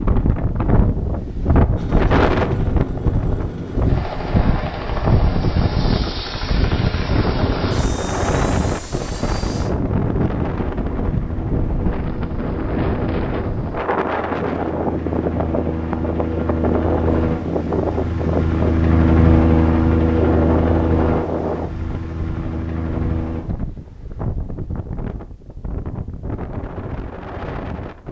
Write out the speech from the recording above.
(no speech)